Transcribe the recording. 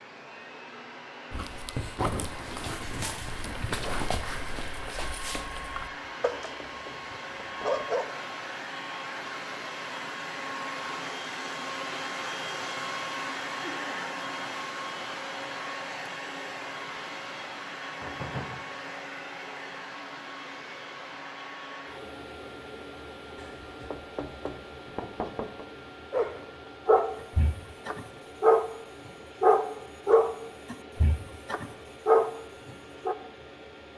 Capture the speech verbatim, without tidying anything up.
(no speech)